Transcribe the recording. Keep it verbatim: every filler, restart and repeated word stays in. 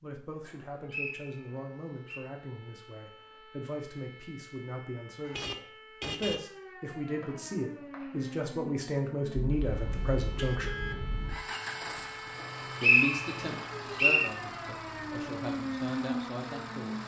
But if both should happen to have chosen the wrong moment for acting in this way, advice to make peace would not be uncertainty. But this, if we did but see it, is just what we stand most in need of at the present juncture. The least attempt to disturb our victor, I shall have him turned outside that door.